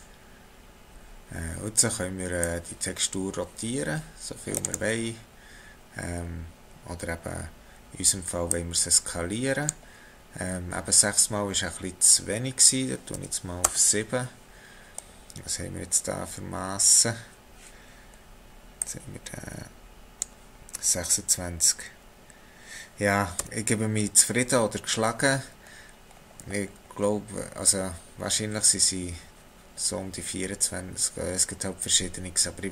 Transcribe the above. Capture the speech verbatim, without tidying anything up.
Äh, jetzt können wir äh, die Textur rotieren, so viel wir wollen. Ähm, oder eben in unserem Fall wollen wir sie skalieren. Ähm, eben sechs Mal war ein bisschen zu wenig, da tue ich jetzt mal auf sieben. Was haben wir jetzt da für Massen? Jetzt haben wir da sechsundzwanzig. Ja, ich gebe mich zufrieden oder geschlagen. Ich glaube, also wahrscheinlich sind sie so um die vierundzwanzig. Es gibt halt verschiedenes, aber ich